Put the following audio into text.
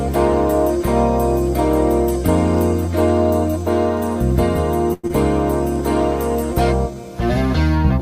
(no speech)